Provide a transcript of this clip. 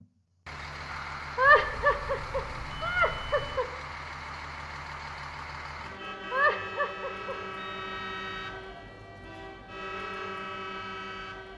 (no speech)